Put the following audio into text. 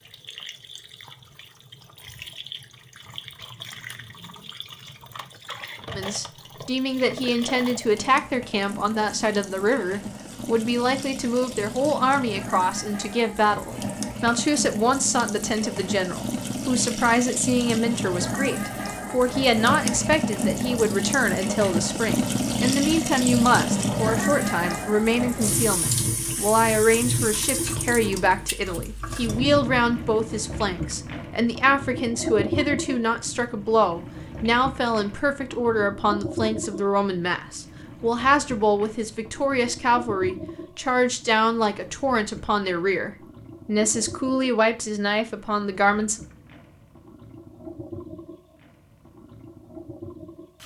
Deeming that he intended to attack their camp on that side of the river, would be likely to move their whole army across and to give battle. Malchus at once sought the tent of the general, whose surprise at seeing Amintor was great, for he had not expected that he would return until the spring. In the meantime you must, for a short time, remain in concealment, while I arrange for a ship to carry you back to Italy. He wheeled round both his flanks, and the Africans who had hitherto not struck a blow now fell in perfect order upon the flanks of the Roman mass, while Hasdrubal with his victorious cavalry charged down like a torrent upon their rear. Nessus coolly wiped his knife upon the garments